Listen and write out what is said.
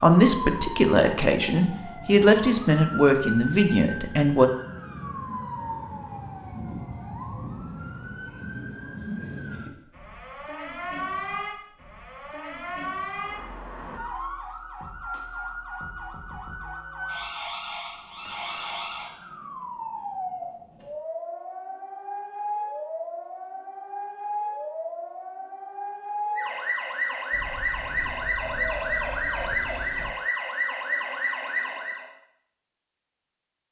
On this particular occasion, he had left his men at work in the vineyard, and was